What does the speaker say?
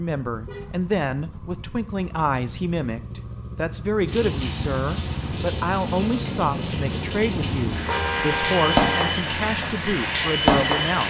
member, and then, with twinkling eyes, he mimicked, "That's very good of you, sir, but I'll only stop to make a trade with you. This horse and some cash to boot for a durable mount."